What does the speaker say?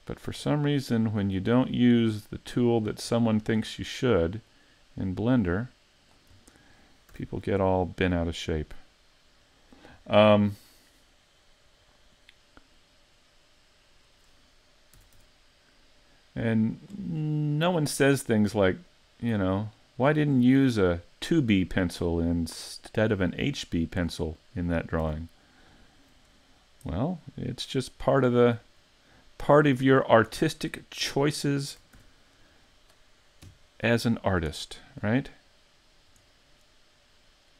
But for some reason, when you don't use the tool that someone thinks you should in Blender, people get all bent out of shape. And no one says things like, you know, why didn't you use a 2B pencil instead of an HB pencil in that drawing? Well, it's just part of your artistic choices as an artist, right?